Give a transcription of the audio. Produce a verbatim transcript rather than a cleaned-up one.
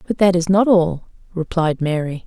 "But that is not all," replied Mary.